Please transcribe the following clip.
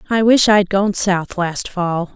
I wish I'd gone south last fall.